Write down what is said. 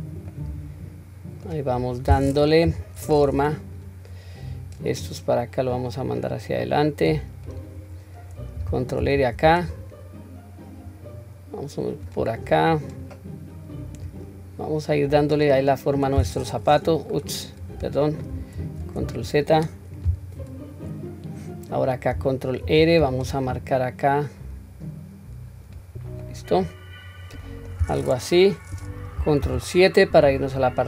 Ahí vamos dándole forma. Estos para acá lo vamos a mandar hacia adelante. Control R acá. Vamos a ver por acá. Vamos a ir dándole ahí la forma a nuestro zapato. Perdón. Control Z. Ahora acá control R. Vamos a marcar acá. Listo. Algo así. Control 7 para irnos a la parte